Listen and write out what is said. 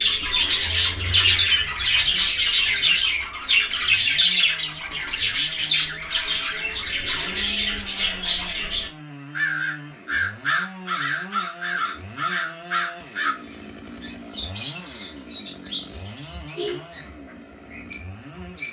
(no speech)